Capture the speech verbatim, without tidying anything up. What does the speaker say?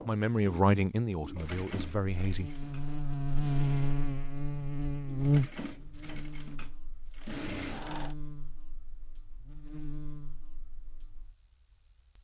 My memory of riding in the automobile is very hazy.